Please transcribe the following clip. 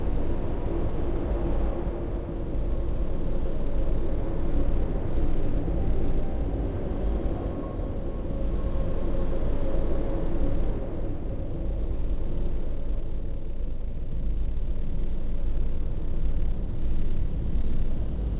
(no speech)